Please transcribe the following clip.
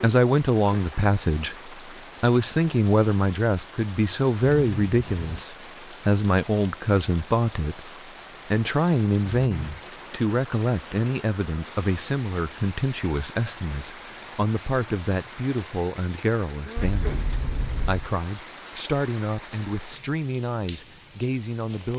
As I went along the passage, I was thinking whether my dress could be so very ridiculous as my old cousin thought it, and trying in vain to recollect any evidence of a similar contemptuous estimate on the part of that beautiful and garrulous Dandy. I cried, starting up and with streaming eyes gazing on the building.